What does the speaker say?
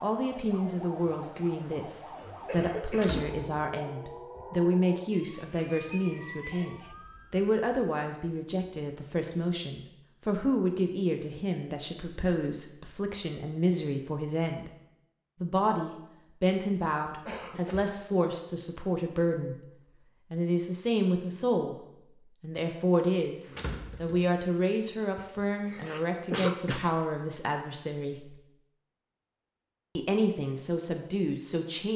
All the opinions of the world agree in this, that pleasure is our end, though we make use of diverse means to attain it. They would otherwise be rejected at the first motion, for who would give ear to him that should propose affliction and misery for his end? The body, bent and bowed, has less force to support a burden, and it is the same with the soul, and therefore it is that we are to raise her up firm and erect against the power of this adversary. Anything so subdued, so changed,